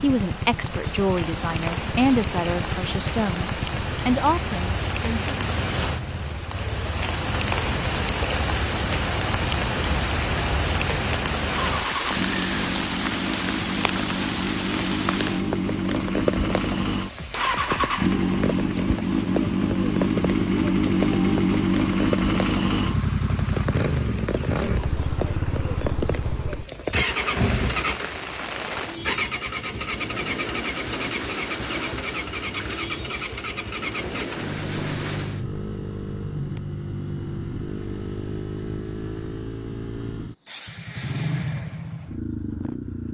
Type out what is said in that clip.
He was an expert jewelry designer and a setter of precious stones, and often